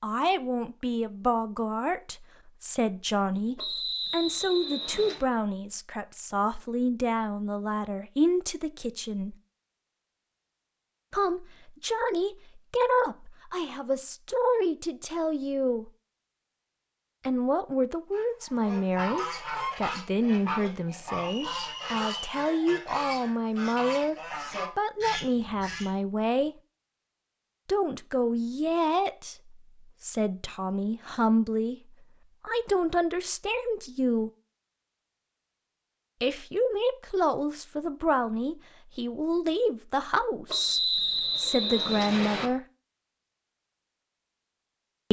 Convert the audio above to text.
"I won't be a boggart," said Johnnie. And so the two brownies crept softly down the ladder into the kitchen. "Come, Johnnie, get up! I have a story to tell you." "And what were the words, my Mary, that then you heard them say? I'll tell you all, my mother, but let me have my way." "Don't go yet," said Tommy humbly. "I don't understand you." "If you make clothes for the brownie, he will leave the house," said the grandmother.